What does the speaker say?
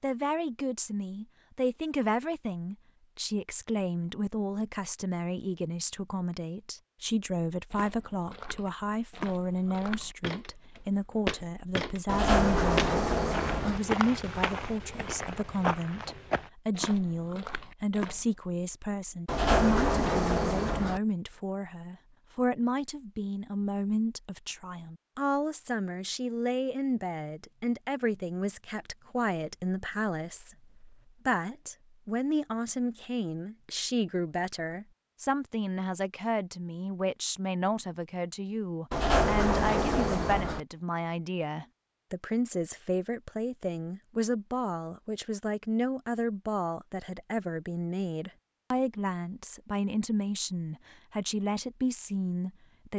"They're very good to me. They think of everything," she exclaimed with all her customary eagerness to accommodate. She drove at 5 o'clock to a high floor in a narrow street in the quarter of the Piazza Nivoli, and was admitted by the portress of the convent, a genial and obsequious person. It might have been a great moment for her, for it might have been a moment of triumph. All summer she lay in bed, and everything was kept quiet in the palace. But when the autumn came, she grew better. "Something has occurred to me which may not have occurred to you, and I give you the benefit of my idea." The prince's favorite plaything was a ball which was like no other ball that had ever been made. By a glance, by an intimation, had she let it be seen that